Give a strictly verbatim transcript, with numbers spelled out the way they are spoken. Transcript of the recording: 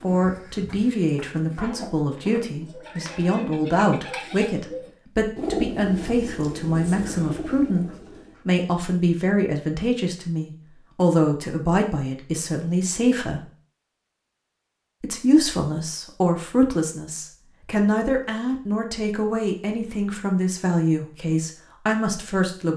For to deviate from the principle of duty is beyond all doubt wicked, but to be unfaithful to my maxim of prudence may often be very advantageous to me, although to abide by it is certainly safer. Its usefulness or fruitlessness can neither add nor take away anything from this value case. I must first look